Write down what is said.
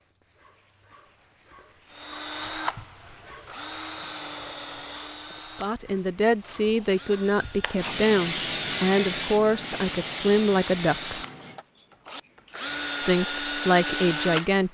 But in the Dead Sea they could not be kept down, and of course I could swim like a duck. Think like a gigantic